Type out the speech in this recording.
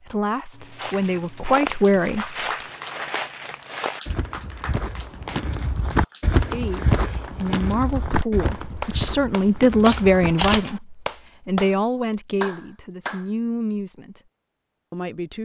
At last, when they were quite weary, bathed in the marble pool, which certainly did look very inviting, and they all went gaily to this new amusement. It might be too